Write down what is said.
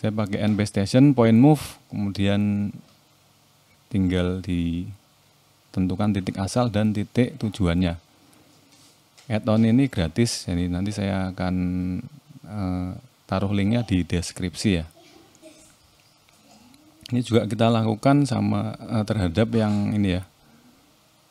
Saya pakai NP Station, point move, kemudian tinggal ditentukan titik asal dan titik tujuannya. Add-on ini gratis, jadi nanti saya akan taruh linknya di deskripsi ya. Ini juga kita lakukan sama terhadap yang ini ya,